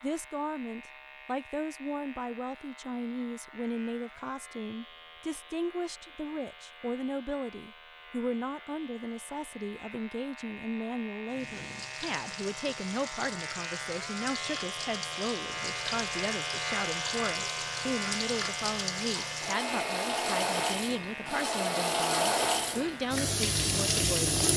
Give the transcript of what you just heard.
This garment, like those worn by wealthy Chinese when in native costume, distinguished the rich or the nobility who were not under the necessity of engaging in manual labor. Tad, who had taken no part in the conversation, now shook his head slowly, which caused the others to shout in chorus. Soon, in the middle of the following week, Tad Butler, driving Jenny in with a parcel under his arm, moved down the street towards the woods.